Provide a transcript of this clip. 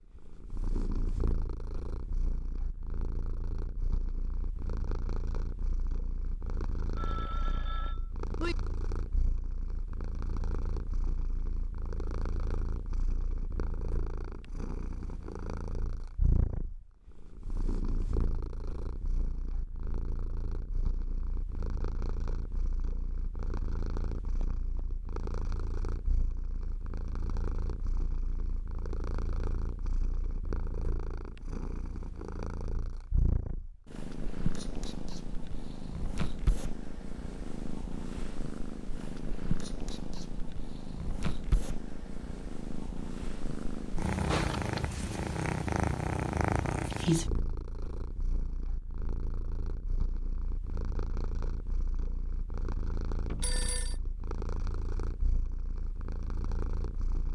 (no speech)